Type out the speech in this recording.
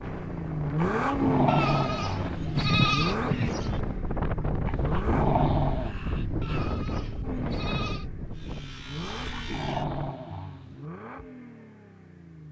(no speech)